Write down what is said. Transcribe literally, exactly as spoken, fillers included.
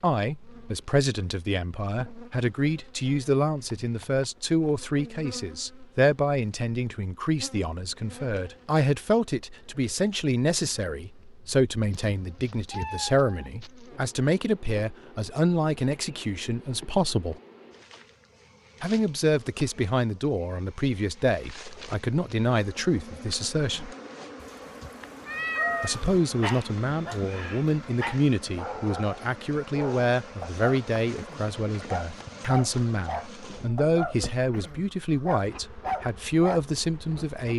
I, as President of the Empire, had agreed to use the lancet in the first two or three cases, thereby intending to increase the honours conferred. I had felt it to be essentially necessary, so to maintain the dignity of the ceremony, as to make it appear as unlike an execution as possible. Having observed the kiss behind the door on the previous day, I could not deny the truth of this assertion. I suppose there was not a man or a woman in the community who was not accurately aware of the very day of Crasweller's birth. Handsome man, and though his hair was beautifully white, had fewer of the symptoms of age